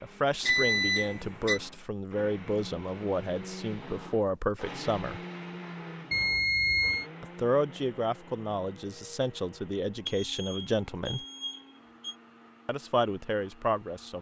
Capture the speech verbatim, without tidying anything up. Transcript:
A fresh spring began to burst from the very bosom of what had seemed before a perfect summer. A thorough geographical knowledge is essential to the education of a gentleman. Satisfied with Harry's progress so